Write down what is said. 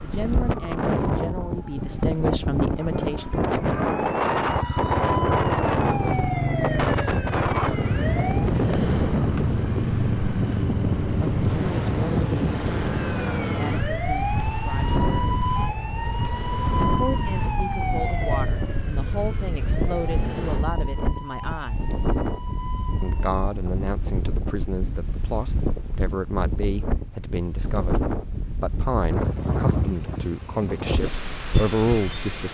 The genuine anger can generally be distinguished from the imitation of the humorous word-repeating and adequately describing words. I poured in a beakerful of water, and the whole thing exploded and threw a lot of it into my eyes. The guard and announcing to the prisoners that the plot, whatever it might be, had been discovered. But Pine, accustomed to convict ships, overruled Sister